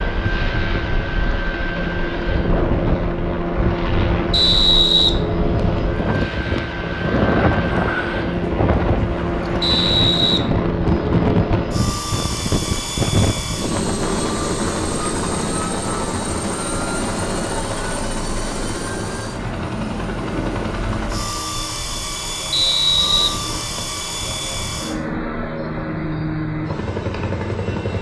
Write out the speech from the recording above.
(no speech)